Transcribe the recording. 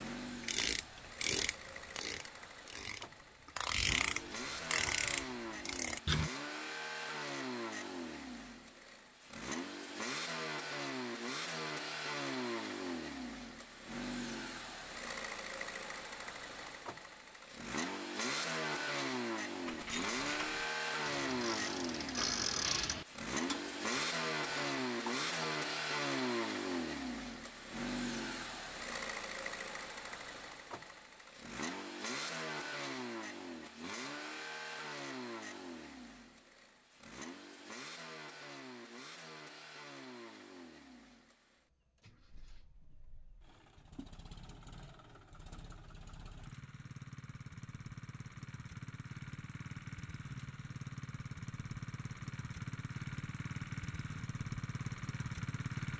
(no speech)